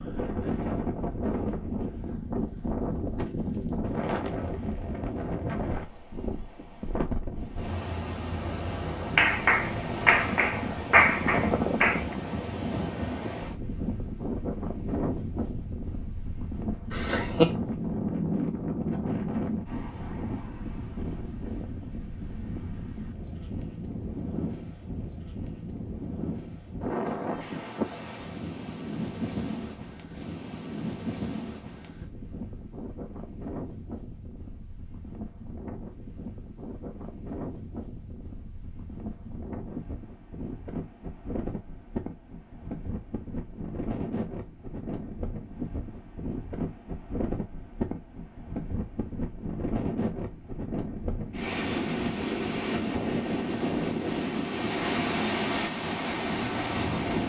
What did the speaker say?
(no speech)